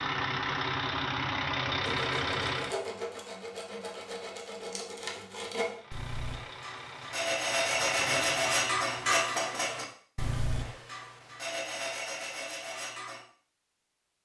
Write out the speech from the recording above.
(no speech)